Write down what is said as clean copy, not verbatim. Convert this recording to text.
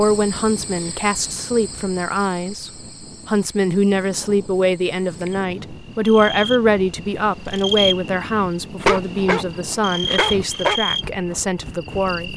or when huntsmen cast sleep from their eyes. Huntsmen who never sleep away the end of the night, but who are ever ready to be up and away with their hounds before the beams of the sun efface the track and the scent of the quarry.